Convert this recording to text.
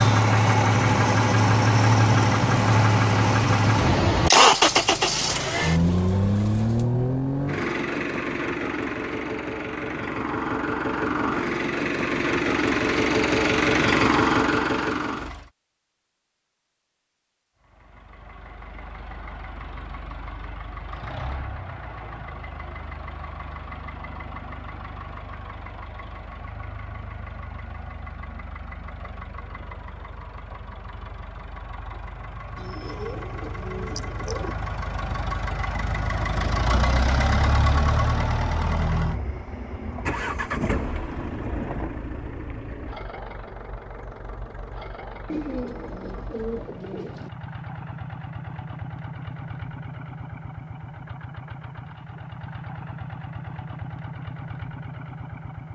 (no speech)